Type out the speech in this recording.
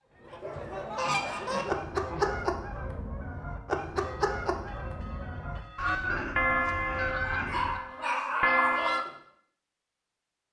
(no speech)